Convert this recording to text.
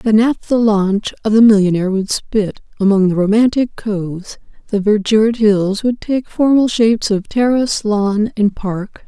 The naphtha launch of the Millionaire would spit among the romantic coves. The verdured hills would take formal shapes of terrace, lawn, and park.